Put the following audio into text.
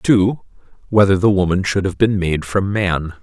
2. Whether the woman should have been made from man.